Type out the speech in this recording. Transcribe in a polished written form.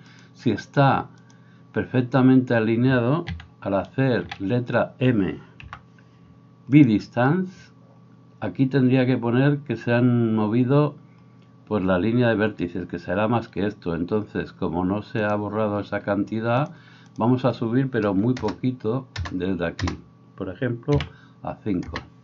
Si está perfectamente alineado, al hacer letra M, be distance, aquí tendría que poner que se han movido pues la línea de vértices, que será más que esto. Entonces, como no se ha borrado esa cantidad, vamos a subir pero muy poquito desde aquí, por ejemplo a 5.